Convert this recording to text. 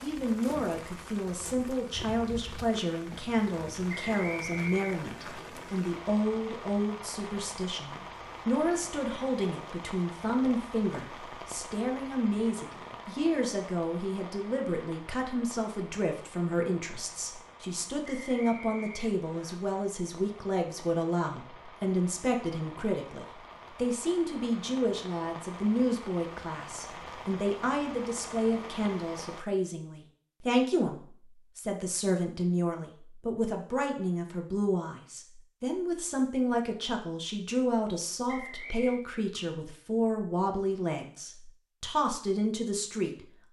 Even Nora could feel a simple, childish pleasure in candles and carols and merriment, and the old superstition. Nora stood holding it between thumb and finger, staring amazedly. Years ago he had deliberately cut himself adrift from her interests. She stood the thing up on the table as well as his weak legs would allow, and inspected him critically. They seemed to be Jewish lads of the newsboy class, and they eyed the display of candles appraisingly. "Thank you," said the servant demurely, but with a brightening of her blue eyes. Then with something like a chuckle she drew out a soft, pale creature with 4 wobbly legs, tossed it into the street,